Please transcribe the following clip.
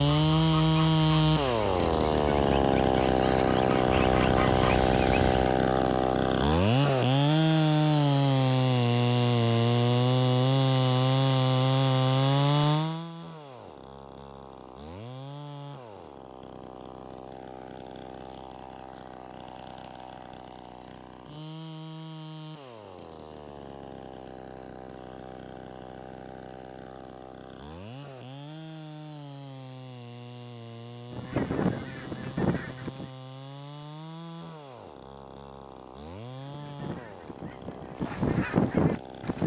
(no speech)